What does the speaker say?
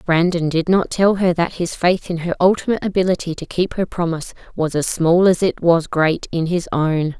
Brandon did not tell her that his faith in her ultimate ability to keep her promise was as small as it was great in his own.